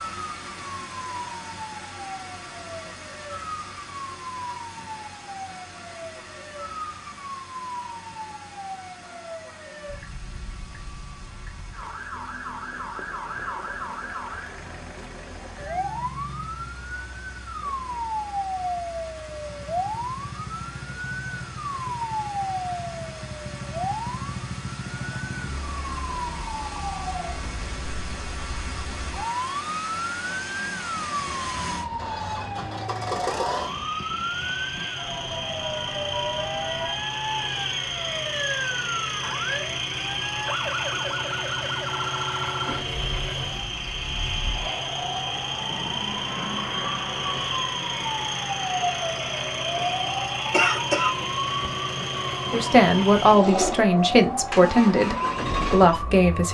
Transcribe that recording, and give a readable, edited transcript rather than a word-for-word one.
Understand what all these strange hints portended. Bluff gave his